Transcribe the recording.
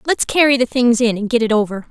Let's carry the things in and get it over.